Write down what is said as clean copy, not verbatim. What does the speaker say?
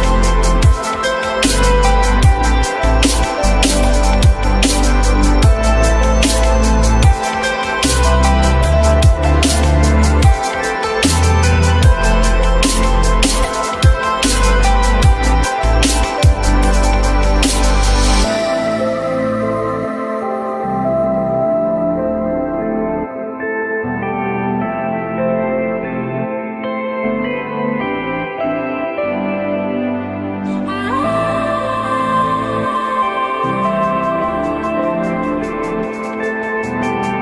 (no speech)